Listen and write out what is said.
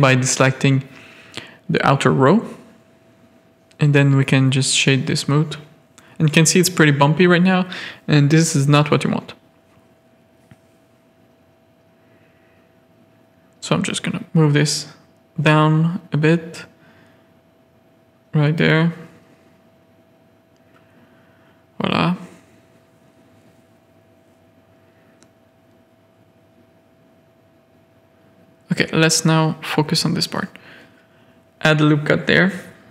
by deselecting the outer row. And then we can just shade this smooth. And you can see it's pretty bumpy right now, and this is not what you want. So I'm just gonna move this down a bit, right there. Voila. Okay, let's now focus on this part. Add a loop cut there.